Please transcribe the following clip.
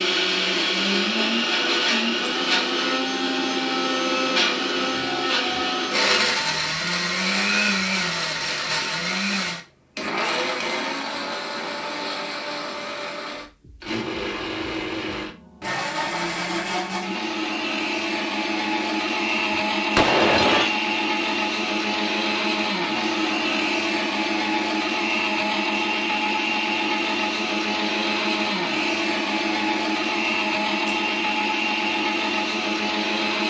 (no speech)